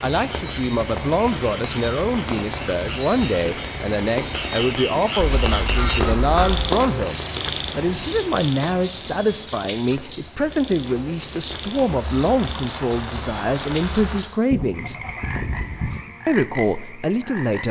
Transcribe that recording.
I like to dream of a blonde goddess in her own Venusberg one day, and the next I would be off over the mountains with a large Brunhild. But instead of my marriage satisfying me, it presently released a storm of long-controlled desires and imprisoned cravings. I recall, a little later,